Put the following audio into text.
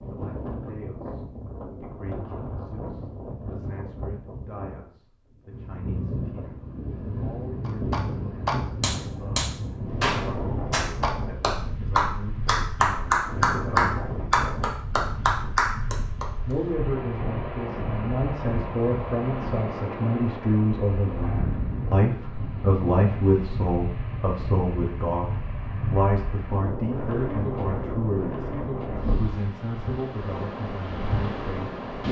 The Latin Deus, the Greek Zeus, the Sanskrit Dyaus, the Chinese Peter, all intermingle and interpose, are all expressions of our imperfect humanity that are falling apart. Moreover, it is like this in one sense far from itself such mighty streams overlap. Life, of life with soul, of soul with God, lies the far deeper and far truer mystery, whose insensible development and apparent faith